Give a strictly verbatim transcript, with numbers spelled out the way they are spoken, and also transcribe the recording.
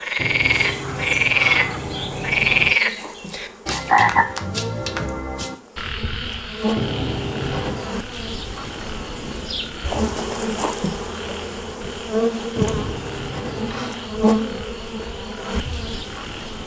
(no speech)